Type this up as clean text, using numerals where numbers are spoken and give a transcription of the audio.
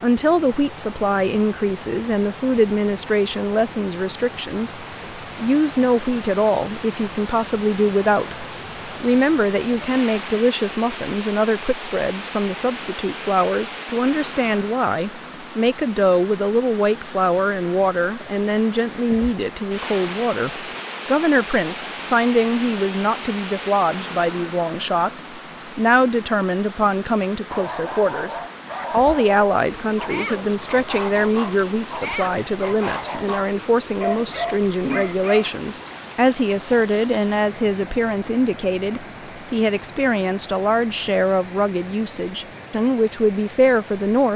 Until the wheat supply increases and the Food Administration lessens restrictions, use no wheat at all if you can possibly do without. Remember that you can make delicious muffins and other quick breads from the substitute flours. To understand why, make a dough with a little white flour and water and then gently knead it in cold water. Governor Prince, finding he was not to be dislodged by these long shots, now determined upon coming to closer quarters. All the Allied countries have been stretching their meager wheat supply to the limit and are enforcing the most stringent regulations. As he asserted, and as his appearance indicated, he had experienced a large share of rugged usage, which would be fair for the North